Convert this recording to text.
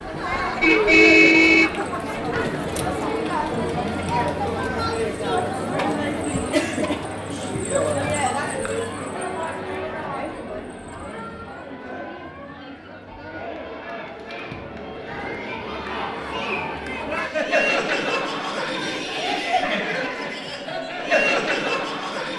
(no speech)